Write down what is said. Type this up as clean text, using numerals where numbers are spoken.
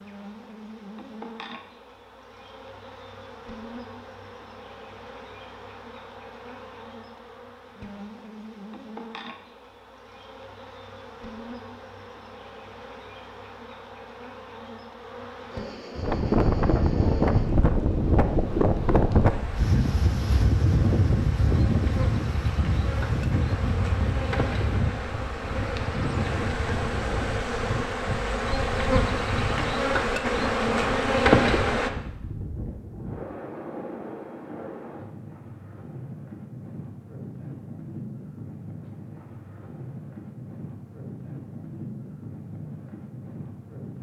(no speech)